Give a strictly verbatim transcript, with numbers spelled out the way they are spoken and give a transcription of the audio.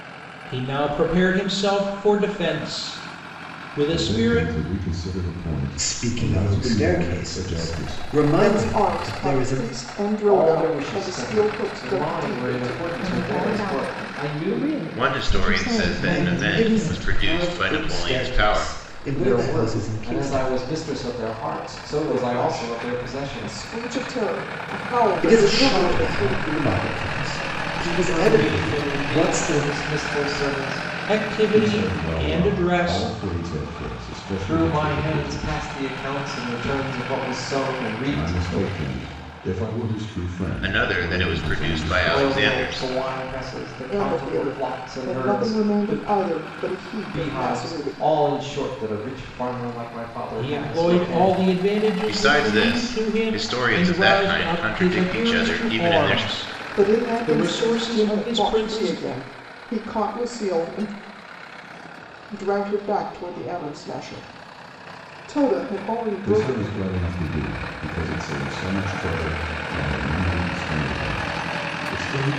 He now prepared himself for defense. With a spirit... Speaking of the staircases, reminds me that there is a... One historian says that an event was produced by Napoleon's power. In their words, and as I was mistress of their hearts, so was I also of their possessions. It is a shock through the Bible. He was evident once the mistress servants. Activity and address. Through my hands passed the accounts and returns of what was sown and reaped. Another that it was produced by Alexander. The wine presses, the countless flocks and herds, beehives, all in short that a rich farmer like my father he employed all the advantages. Besides this, historians of that kind contradict each other even in their... But in that the resources of his princess again, he caught Lucille and dragged her back toward the Allen Smasher. Tota had already broken... This was well enough to do, because it saved so much trouble and